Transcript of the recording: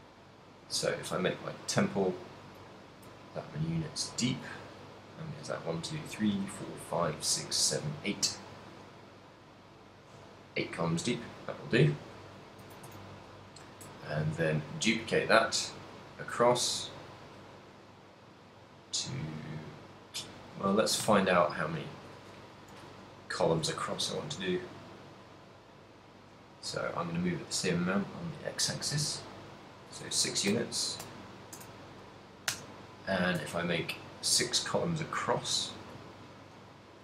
So if I make my temple that many units deep, and there's that 1, 2, 3, 4, 5, 6, 7, 8. 8 columns deep, that will do. And then duplicate that across to, well, let's find out how many columns across I want to do. So I'm going to move it the same amount on the x-axis, so 6 units. And if I make 6 columns across,